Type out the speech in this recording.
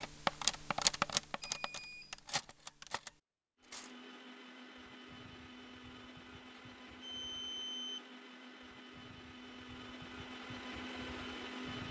(no speech)